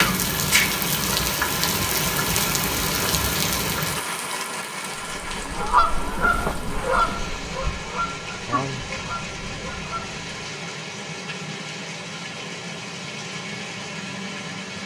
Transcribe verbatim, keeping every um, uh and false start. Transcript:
(no speech)